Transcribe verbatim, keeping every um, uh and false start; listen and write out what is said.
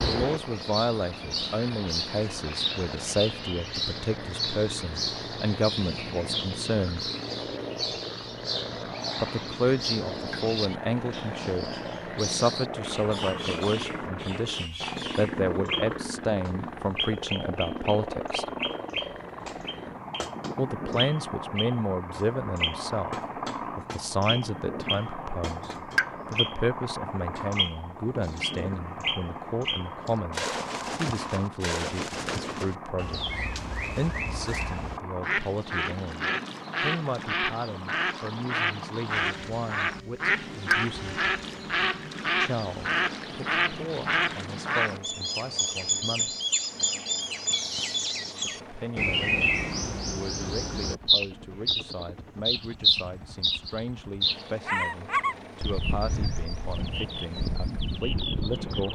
The laws were violated only in cases where the safety of the protector's person and government was concerned. But the clergy of the fallen Anglican Church were suffered to celebrate the worship on condition that they would abstain from preaching about politics. All the plans which men more observant than himself, with the signs of that time proposed, for the purpose of maintaining a good understanding between the court and the commons, he disdainfully rejected this rude project, inconsistent with the old polity of England. King might be pardoned for amusing his leader with wine, wit, and beauty. Charles put poor on his followers and vices wanted money. The opinion of England, who were directly opposed to regicide, made regicide seem strangely fascinating to a party bent on effecting a complete political